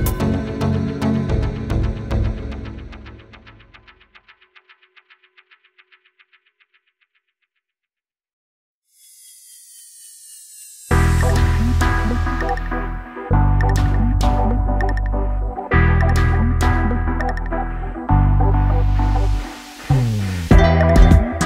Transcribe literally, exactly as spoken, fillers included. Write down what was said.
(no speech)